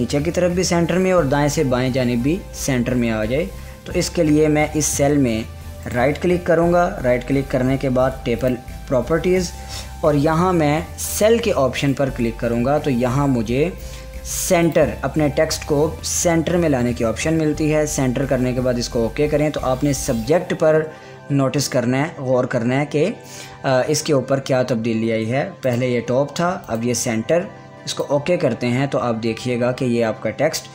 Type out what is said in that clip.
नीचे की तरफ भी सेंटर में और दाएं से बाएं जानिब भी सेंटर में आ जाए। तो इसके लिए मैं इस सेल में राइट क्लिक करूंगा। राइट क्लिक करने के बाद टेबल प्रॉपर्टीज़ और यहाँ मैं सेल के ऑप्शन पर क्लिक करूंगा। तो यहाँ मुझे सेंटर, अपने टेक्स्ट को सेंटर में लाने की ऑप्शन मिलती है। सेंटर करने के बाद इसको ओके करें। तो आपने सब्जेक्ट पर नोटिस करना है, गौर करना है कि इसके ऊपर क्या तब्दीली आई है। पहले ये टॉप था, अब ये सेंटर। इसको ओके करते हैं तो आप देखिएगा कि ये आपका टेक्स्ट